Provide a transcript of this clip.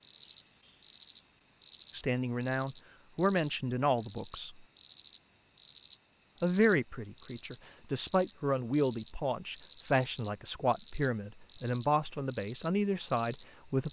standing renown, who are mentioned in all the books. A very pretty creature, despite her unwieldy paunch, fashioned like a squat pyramid, and embossed on the base, on either side, with a